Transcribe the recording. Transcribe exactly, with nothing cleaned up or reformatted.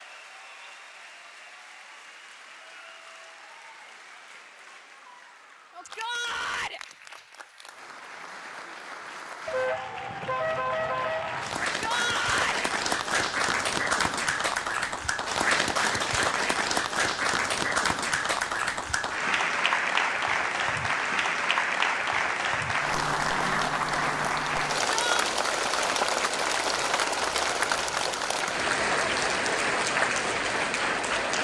Oh, God!